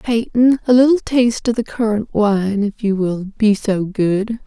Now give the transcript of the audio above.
Peyton, a little taste of the currant wine, if you will be so good.